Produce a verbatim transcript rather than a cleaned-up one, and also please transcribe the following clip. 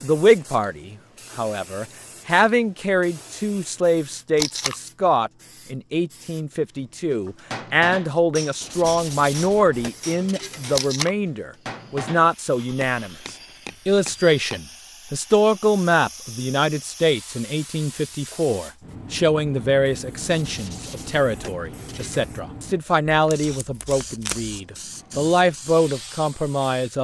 The Whig Party, however, having carried two slave states to Scott in eighteen fifty-two and holding a strong minority in the remainder, was not so unanimous. Illustration: historical map of the United States in eighteen fifty-four, showing the various extensions of territory, et cetera. Finality with a broken reed. The lifeboat of compromise